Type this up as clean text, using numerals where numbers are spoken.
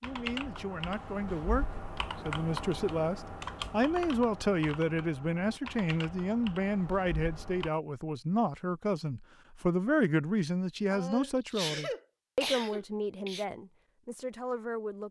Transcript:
You mean that you are not going to work? Said the mistress at last. I may as well tell you that it has been ascertained that the young man Bride had stayed out with was not her cousin, for the very good reason that she has no such relative. If Wakem were to meet him then, Mr. Tulliver would look